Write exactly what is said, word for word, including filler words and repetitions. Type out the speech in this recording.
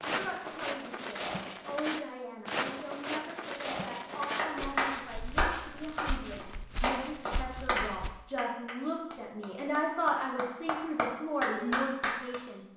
I'm not trying to show off. Oh, Diana, you'll never forget that awesome moment of like maybe three hundred. Missus Chester Ross just looked at me, and I thought I would sink through the floor with mortification.